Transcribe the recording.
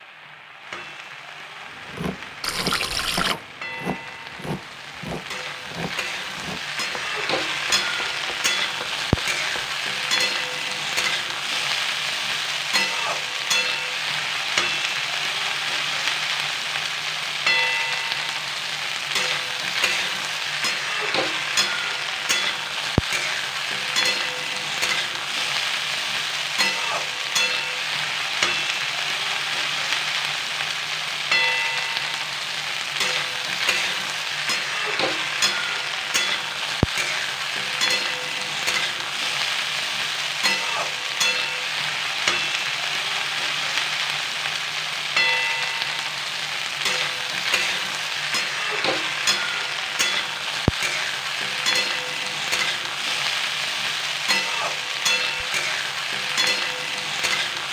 (no speech)